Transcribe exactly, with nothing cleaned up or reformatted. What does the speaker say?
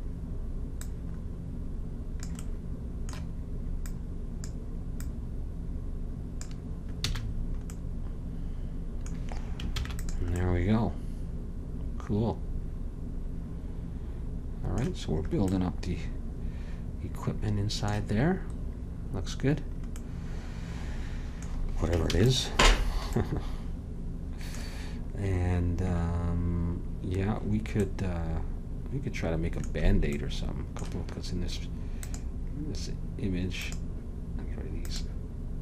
And there we go. Cool. All right, so we're building up the equipment inside there. Looks good. Whatever it is. And um, yeah, we could uh, we could try to make a band-aid or something. Couple, because in this in this image, I'll get rid of these.